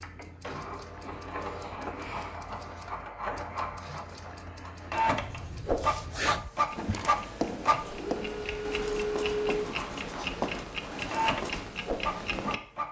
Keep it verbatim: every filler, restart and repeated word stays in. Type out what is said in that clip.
(no speech)